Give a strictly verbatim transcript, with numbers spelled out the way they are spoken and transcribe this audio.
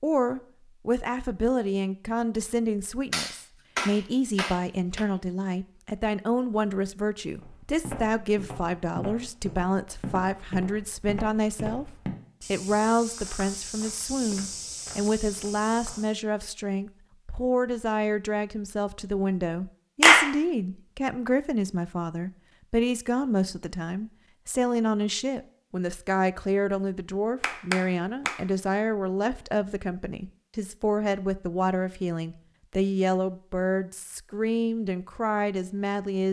or with affability and condescending sweetness, made easy by internal delight at thine own wondrous virtue. Didst thou give five dollars to balance five hundred spent on thyself? It roused the prince from his swoon, and with his last measure of strength, poor Desire dragged himself to the window. Yes, indeed, Captain Griffin is my father, but he's gone most of the time, sailing on his ship. When the sky cleared, only the dwarf, Mariana, and Desire were left of the company. His forehead with the water of healing. The yellow bird screamed and cried as madly as